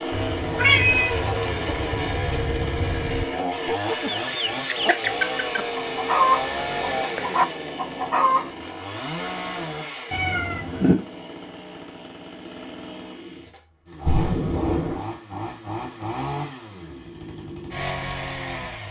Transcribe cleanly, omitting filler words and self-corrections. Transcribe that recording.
(no speech)